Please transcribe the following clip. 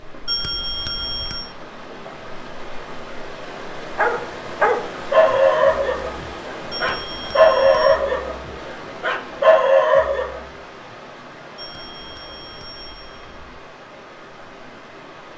(no speech)